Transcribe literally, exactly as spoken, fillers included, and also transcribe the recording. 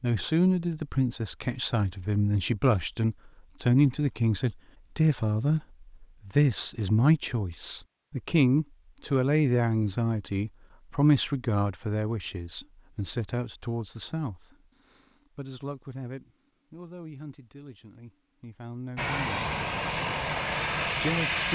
No sooner did the princess catch sight of him than she blushed, and, turning to the king, said: "Dear father, this is my choice." The king, to allay their anxiety, promised regard for their wishes, and set out towards the south. But as luck would have it, although he hunted diligently, he found no game. Just